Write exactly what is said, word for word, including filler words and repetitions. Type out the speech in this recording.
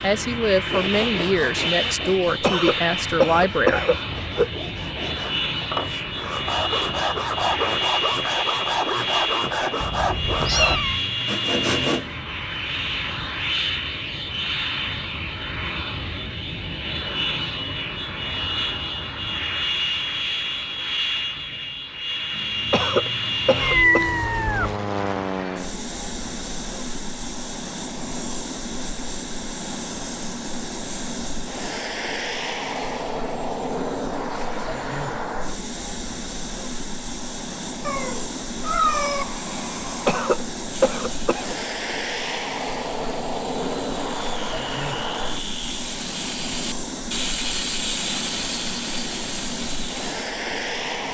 as he lived for many years next door to the Astor Library.